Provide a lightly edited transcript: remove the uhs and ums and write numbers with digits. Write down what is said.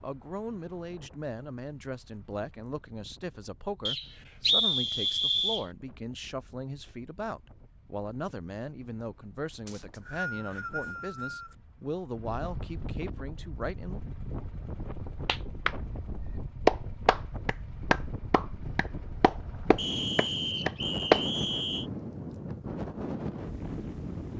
A grown, middle-aged man, a man dressed in black and looking as stiff as a poker, suddenly takes the floor and begins shuffling his feet about, while another man, even though conversing with a companion on important business, will the while keep capering to right and left.